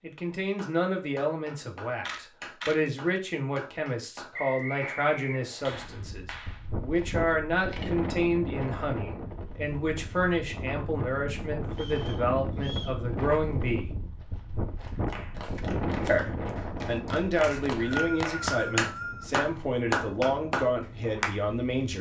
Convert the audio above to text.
It contains none of the elements of wax, but is rich in what chemists call nitrogenous substances, which are not contained in honey, and which furnish ample nourishment for the development of the growing bee. And undoubtedly renewing his excitement, Sam pointed at the long gaunt head beyond the manger.